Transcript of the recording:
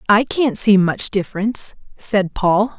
I can't see much difference, said Paul.